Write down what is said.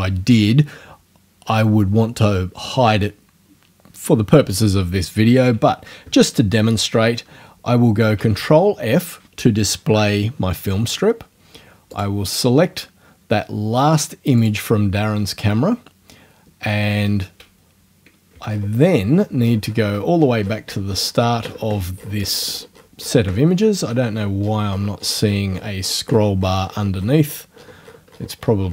I did, I would want to hide it for the purposes of this video, but just to demonstrate, I will go Control F to display my film strip. I will select that last image from Darren's camera, and I then need to go all the way back to the start of this set of images. I don't know why I'm not seeing a scroll bar underneath. It's probably